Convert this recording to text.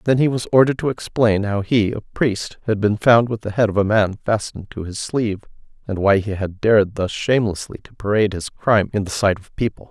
Then he was ordered to explain how he, a priest, had been found with the head of a man fastened to his sleeve, and why he had dared thus shamelessly to parade his crime in the sight of people.